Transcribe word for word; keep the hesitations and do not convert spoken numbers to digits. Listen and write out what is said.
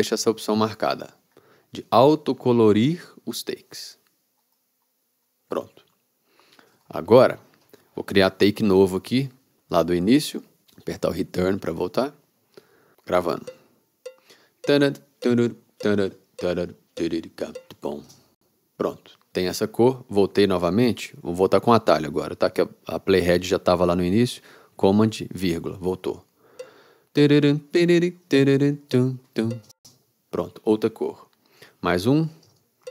Deixa essa opção marcada, de autocolorir os takes. Pronto. Agora, vou criar take novo aqui, lá do início, apertar o return para voltar, gravando. Pronto, tem essa cor, voltei novamente, vou voltar com o atalho agora, tá? Que a playhead já estava lá no início, command, vírgula, voltou. Pronto, outra cor. Mais um.